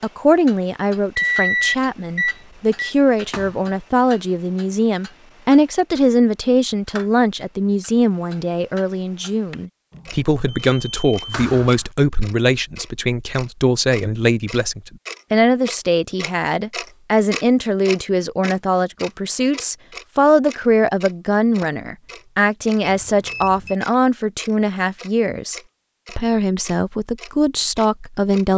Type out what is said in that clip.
Accordingly, I wrote to Frank Chapman, the curator of ornithology of the museum, and accepted his invitation to lunch at the museum one day early in June. People had begun to talk of the almost open relations between Count d'Orsay and Lady Blessington. In another state, he had, as an interlude to his ornithological pursuits, followed the career of a gun runner, acting as such off and on for 2.5 years. Compare himself with a good stock of indulgence.